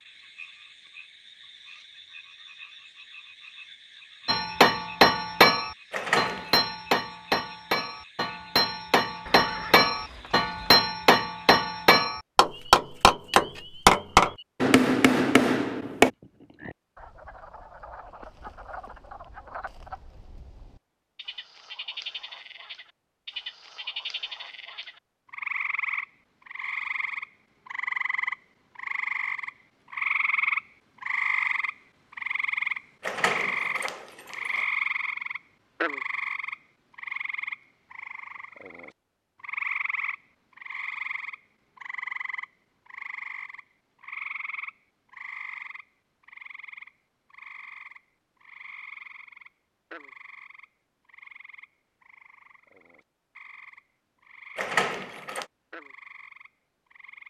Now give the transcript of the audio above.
(no speech)